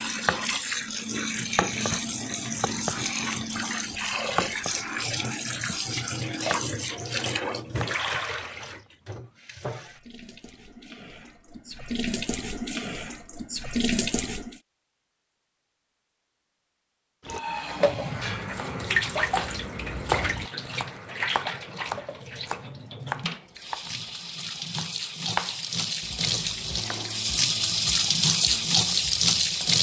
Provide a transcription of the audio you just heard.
(no speech)